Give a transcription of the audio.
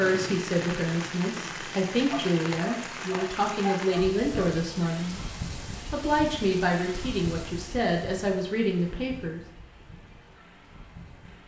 he said with earnestness. "I think, Julia, you were talking of Lady Lindore this morning. Oblige me by repeating what you said, as I was reading the papers."